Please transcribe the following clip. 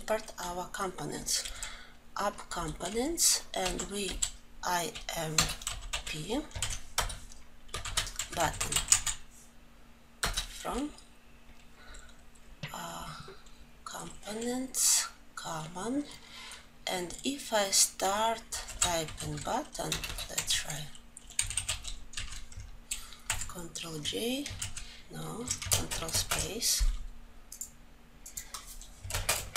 import our components. App components, and VIMP button from components common. And if I start typing button, let's try Control J, no, Control space,